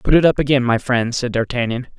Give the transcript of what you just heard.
"Put it up again, my friend," said D'Artagnan.